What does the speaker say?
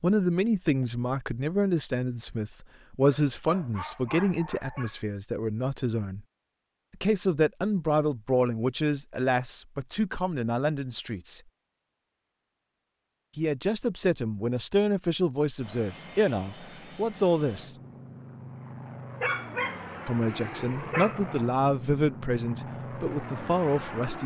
One of the many things Mark could never understand in Smith was his fondness for getting into atmospheres that were not his own. A case of that unbridled brawling which is, alas, but too common in our London streets. He had just upset him when a stern official voice observed, "Here now, what's all this?" Comrade Jackson, not with the live, vivid present, but with the far-off, rusty